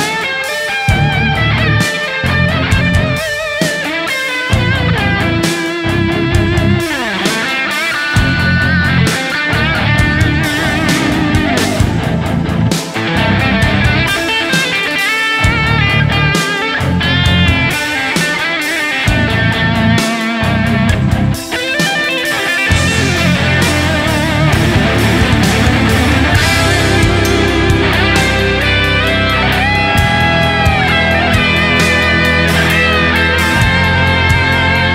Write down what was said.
(no speech)